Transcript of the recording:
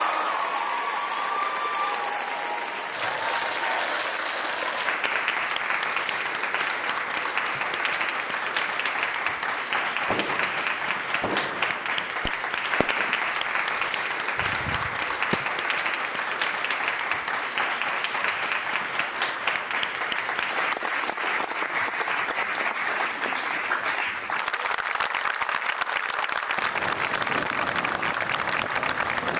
(no speech)